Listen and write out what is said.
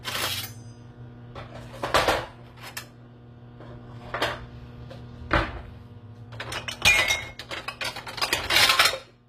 (no speech)